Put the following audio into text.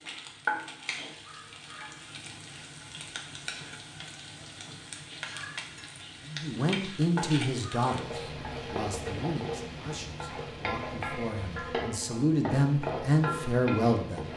He went into his daughter, whilst the nobles and ushers walked before him, and saluted them and farewelled them.